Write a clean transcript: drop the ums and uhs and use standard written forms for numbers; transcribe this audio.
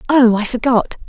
Oh, I forgot.